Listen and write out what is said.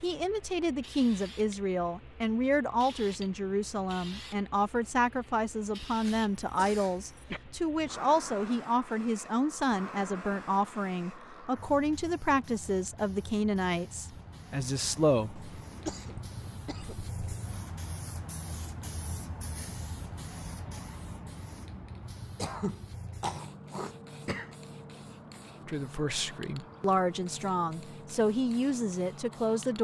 He imitated the kings of Israel and reared altars in Jerusalem and offered sacrifices upon them to idols, to which also he offered his own son as a burnt offering, according to the practices of the Canaanites. As is slow. After the first scream. Large and strong, so he uses it to close the door